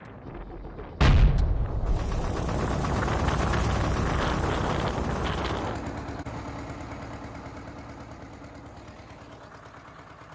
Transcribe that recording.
(no speech)